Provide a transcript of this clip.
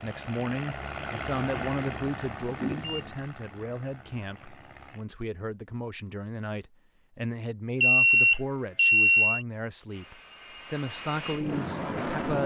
Next morning, I found that one of the brutes had broken into a tent at Railhead Camp, whence we had heard the commotion during the night, and had made off with the poor wretch who was lying there asleep. Themistocles